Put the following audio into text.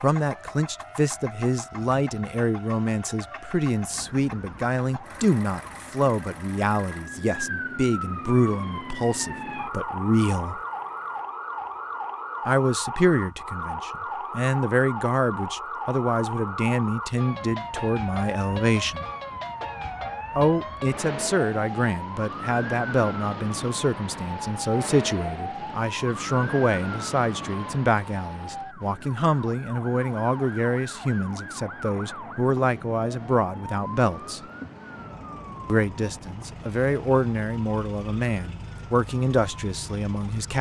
From that clenched fist of his, light and airy romances, pretty and sweet and beguiling, do not flow, but realities, yes, big and brutal and repulsive, but real. I was superior to convention, and the very garb which otherwise would have damned me tended toward my elevation. Oh, it's absurd, I grant, but had that belt not been so circumstanced and so situated, I should have shrunk away into side streets and back alleys, walking humbly and avoiding all gregarious humans except those who were likewise abroad without belts. Great distance, a very ordinary mortal of a man, working industriously among his